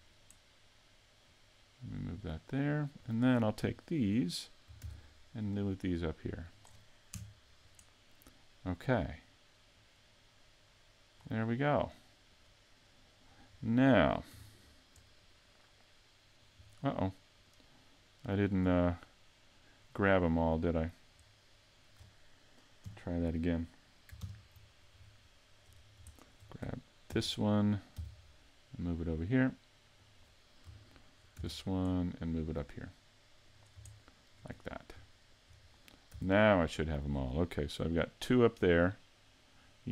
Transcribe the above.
Let me move that there, and then I'll take these and move these up here. Okay. There we go. Now, I didn't grab them all, did I? Try that again. Grab this one and move it over here. This one and move it up here. Like that. Now I should have them all. Okay, so I've got 2 up there.